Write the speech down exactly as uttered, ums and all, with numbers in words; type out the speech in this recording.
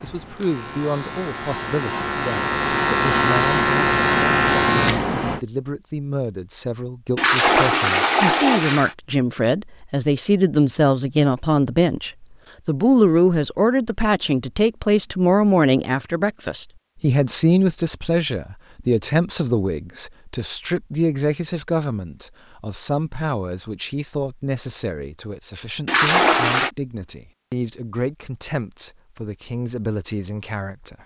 It was proved beyond all possibility that, that this man had, by successively, deliberately murdered several guiltless persons. "I see," remarked Jimfred, as they seated themselves again upon the bench. "The Boolooroo has ordered the patching to take place tomorrow morning after breakfast." He had seen with displeasure the attempts of the Whigs to strip the executive government of some powers which he thought necessary to its efficiency and dignity. He received a great contempt for the King's abilities and character.